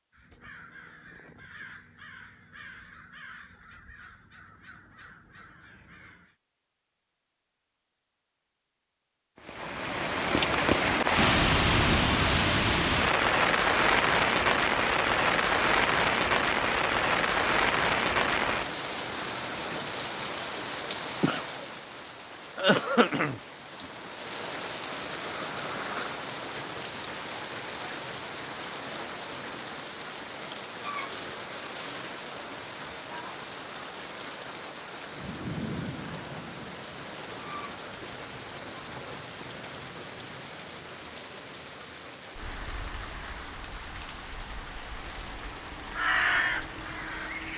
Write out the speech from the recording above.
(no speech)